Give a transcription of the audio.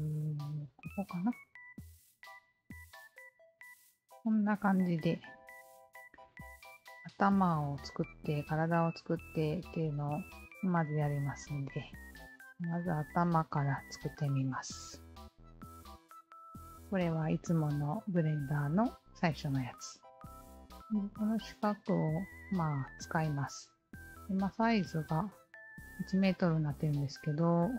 ここかな。こんな感じで頭を作って体を作ってっていうのをまずやりますんで、まず頭から作ってみます。これはいつものブレンダーの最初のやつ。この四角を使います。今サイズが1メートルになってるんですけど、